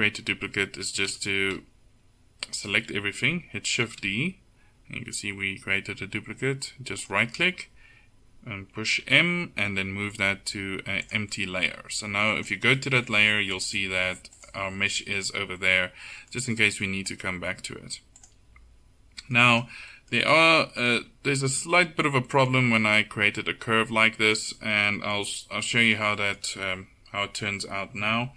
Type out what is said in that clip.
way to duplicate is just to select everything, hit Shift D, and you can see we created a duplicate. Just right click and push M and then move that to an empty layer. So now if you go to that layer, you'll see that our mesh is over there, just in case we need to come back to it. Now there's a slight bit of a problem when I created a curve like this, and I'll show you how that how it turns out now.